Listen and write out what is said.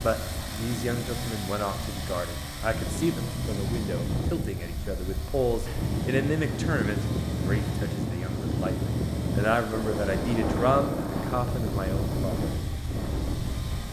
But these young gentlemen went off to the garden. I could see them from the window, tilting at each other with poles in a mimic tournament. Rafe touches the young one lightly, and I remember that I beat a drum at the coffin of my own father.